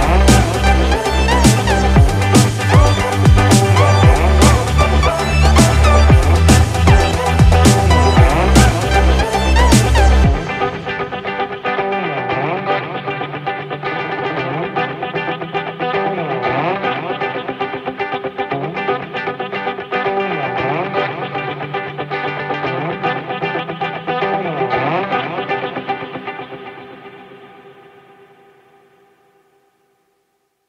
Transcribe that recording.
(no speech)